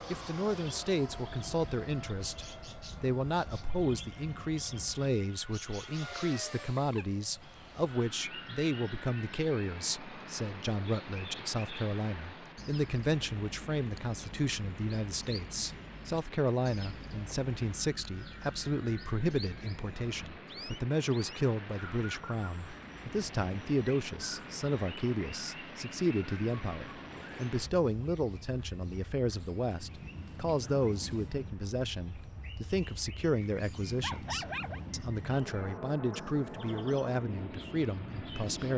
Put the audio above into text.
If the Northern States will consult their interest, they will not oppose the increase in slaves which will increase the commodities of which they will become the carriers," said John Rutledge, of South Carolina, in the convention which framed the Constitution of the United States. South Carolina, in 1760, absolutely prohibited importation, but the measure was killed by the British Crown. At this time Theodosius, son of Arcadius, succeeded to the empire, and bestowing little attention on the affairs of the West, caused those who had taken possession to think of securing their acquisitions. On the contrary, bondage proved to be a real avenue to freedom and prosperity.